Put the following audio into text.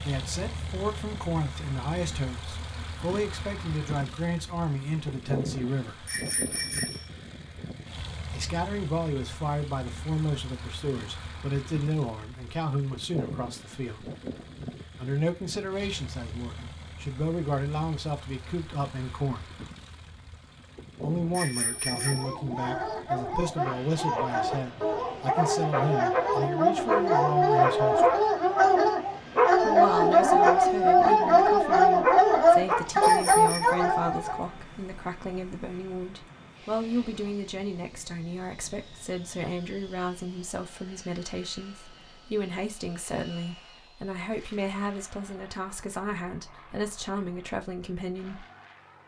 They had set forth from Corinth in the highest hopes, fully expecting to drive Grant's army into the Tennessee River. A scattering volley was fired by the foremost of the pursuers, but it did no harm, and Calhoun was soon across the field. Under no consideration, says Morton, should Beauregard allow himself to be cooped up in Corinth. Only one, muttered Calhoun, looking back as a pistol ball whistled by his head. I can settle him, and he reached for his revolver in his holster. While no sound was heard even in the coffee room, save the ticking of the old grandfather's clock and the crackling of the burning wood. Well, you'll be doing the journey next, Tony, I expect, said Sir Andrew, rousing himself from his meditations. You and Hastings, certainly, and I hope you may have as pleasant a task as I had, and as charming a travelling companion.